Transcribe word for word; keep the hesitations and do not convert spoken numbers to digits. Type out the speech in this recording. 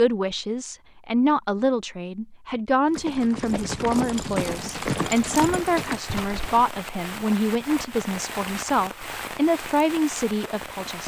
good wishes, and not a little trade, had gone to him from his former employers, and some of their customers bought of him when he went into business for himself in the thriving city of Colchester.